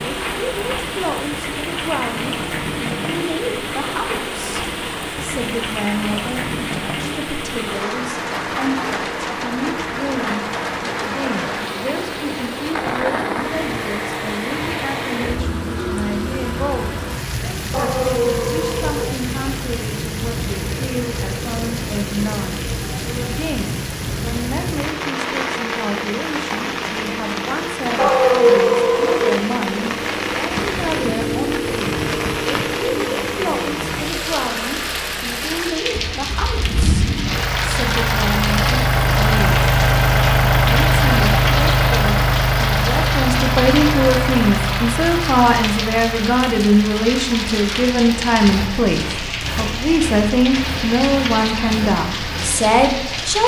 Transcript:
belongs to the ground beneath the house," said the grandmother, and touched the potatoes and put on the broom. Then those people who would like this are looking at the nation with my dear gold. But they will do something contrary to what they feel at home and not. Then, when men make mistakes in calculation, they have one set of problems in their mind and another on the field. It belongs to the ground beneath the house," said the grandmother. Reference to particular things insofar as they are regarded in relation to a given time and place. Of this, I think, no one can doubt, said